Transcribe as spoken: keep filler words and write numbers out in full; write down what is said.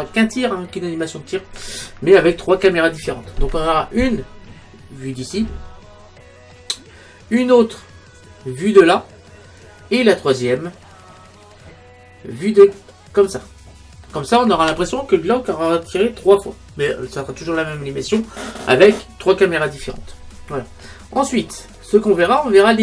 qu'un tir, hein, qu'une animation de tir, mais avec trois caméras différentes. Donc on aura une vue d'ici, une autre vue de là, et la troisième vue de comme ça. Comme ça, on aura l'impression que Glock aura tiré trois fois. Mais ça sera toujours la même animation avec trois caméras différentes. Voilà. Ensuite, ce qu'on verra, on verra les